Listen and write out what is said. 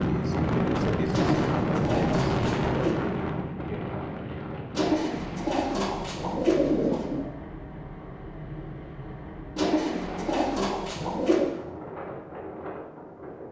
(no speech)